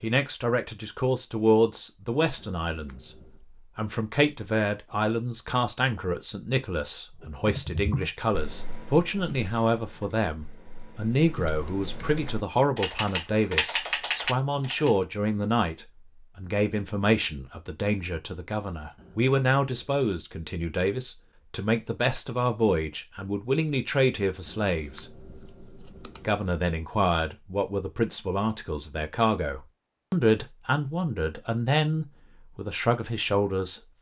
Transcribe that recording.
He next directed his course towards the Western Islands, and from Cape de Verd Islands cast anchor at St. Nicholas, and hoisted English colours. Fortunately, however, for them, a negro who was privy to the horrible plan of Davis swam on shore during the night, and gave information of the danger to the governor. "We were now disposed," continued Davis, "to make the best of our voyage, and would willingly trade here for slaves." The governor then inquired what were the principal articles of their cargo. Wondered, and then, with a shrug of his shoulders,